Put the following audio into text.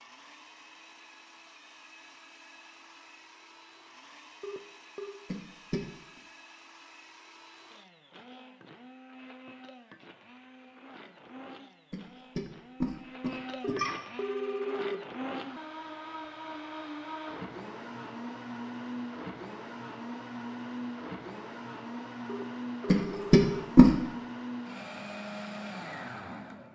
(no speech)